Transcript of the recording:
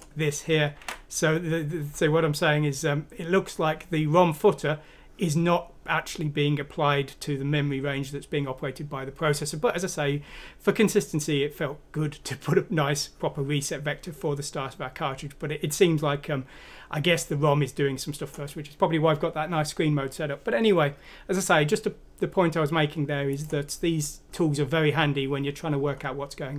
this here. So, so what I'm saying is it looks like the ROM footer is not actually being applied to the memory range that's being operated by the processor. But as I say, for consistency, it felt good to put a nice proper reset vector for the start of our cartridge. But it seems like I guess the ROM is doing some stuff first, which is probably why I've got that nice screen mode set up. But anyway, as I say, just the point I was making there is that these tools are very handy when you're trying to work out what's going on.